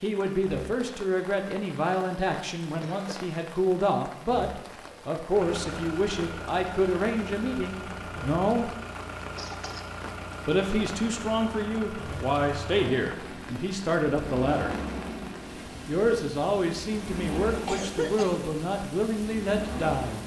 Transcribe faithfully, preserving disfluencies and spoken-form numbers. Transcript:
He would be the first to regret any violent action when once he had cooled off, but, of course, if you wish it, I could arrange a meeting. No? But if he's too strong for you, why, stay here. And he started up the ladder. Yours has always seemed to me work which the world will not willingly let die.